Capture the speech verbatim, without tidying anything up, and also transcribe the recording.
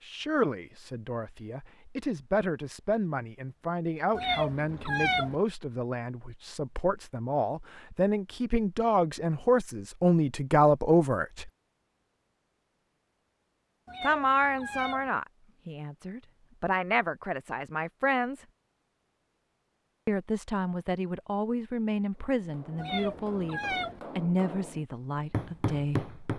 "Surely," said Dorothea, "it is better to spend money in finding out how men can make the most of the land which supports them all, than in keeping dogs and horses only to gallop over it." "Some are and some are not," he answered, "but I never criticize my friends." Fear at this time was that he would always remain imprisoned in the beautiful leaf and never see the light of day.